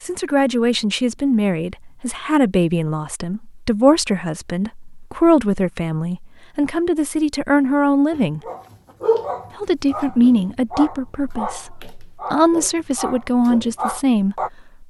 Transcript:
Since her graduation, she has been married, has had a baby and lost him, divorced her husband, quarreled with her family, and come to the city to earn her own living. Held a different meaning, a deeper purpose. On the surface, it would go on just the same,